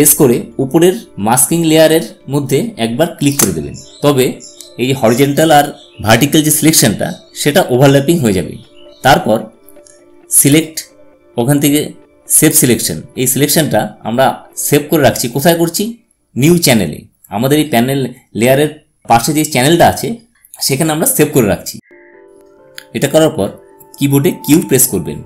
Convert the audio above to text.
Press করে উপরের masking লেয়ারের মধ্যে একবার ক্লিক করে দেবেন, তবে এই যে হরিজন্টাল আর ভার্টিক্যাল যে সিলেকশনটা সেটা ওভারল্যাপিং হয়ে যাবে। তারপর সিলেক্ট, ওখান থেকে সেভ সিলেকশন, এই সিলেকশনটা আমরা সেভ করে রাখছি। কোথায় করছি? নিউ চ্যানেলে। আমাদের এই প্যানেল লেয়ারের পাশে যে চ্যানেলটা আছে সেখানে আমরা সেভ করে রাখছি। এটা করার পর কিবোর্ডে কিউ প্রেস করবেন।